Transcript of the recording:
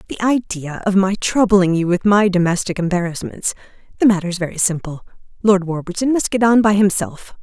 The idea of my troubling you with my domestic embarrassments. The matter's very simple. Lord Warburton must get on by himself.